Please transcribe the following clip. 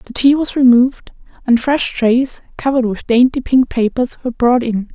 The tea was removed, and fresh trays covered with dainty pink papers were brought in.